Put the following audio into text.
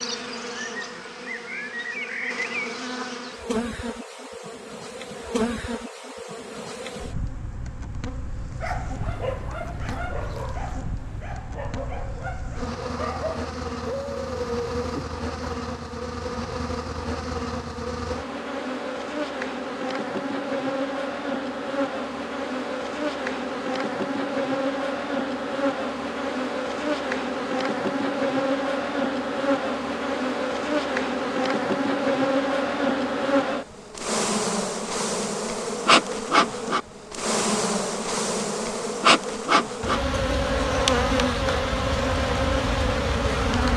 (no speech)